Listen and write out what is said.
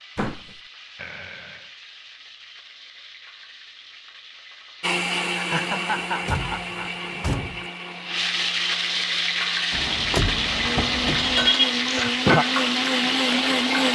(no speech)